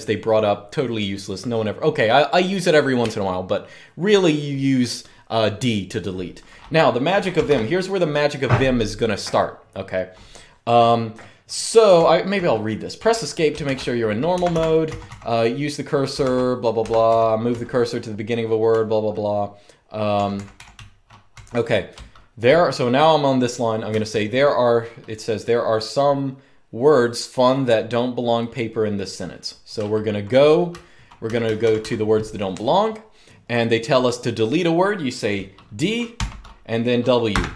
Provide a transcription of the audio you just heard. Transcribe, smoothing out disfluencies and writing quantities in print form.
they brought up, totally useless. No one ever... Okay, I use it every once in a while, but really you use D to delete. Now, the magic of Vim. Here's where the magic of Vim is going to start, okay? Maybe I'll read this. Press escape to make sure you're in normal mode. Use the cursor, blah, blah, blah. Move the cursor to the beginning of a word, blah, blah, blah. Okay. So now I'm on this line. I'm going to say it says there are some words fun that don't belong paper in this sentence. So we're going to go to the words that don't belong, and they tell us to delete a word. You say D and then W.